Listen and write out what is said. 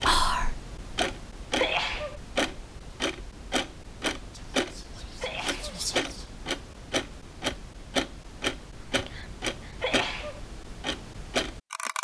(no speech)